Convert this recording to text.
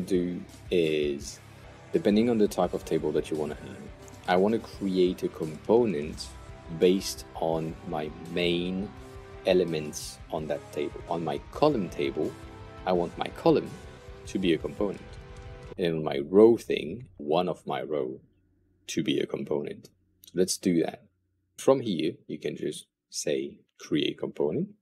do is, depending on the type of table that you want to have, I want to create a component based on my main elements on that table. On my column table, I want my column to be a component. And on my row thing, one of my row to be a component. So let's do that. From here, you can just say create component.